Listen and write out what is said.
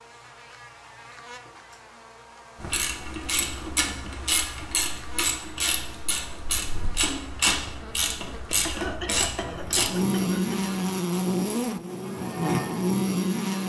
(no speech)